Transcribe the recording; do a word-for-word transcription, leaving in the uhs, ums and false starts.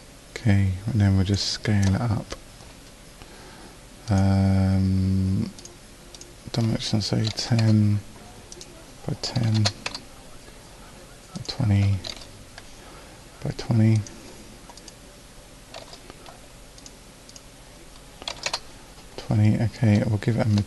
Okay, and then we'll just scale it up. Um, dimension, say ten by ten, or twenty by twenty. twenty, okay, we'll give it a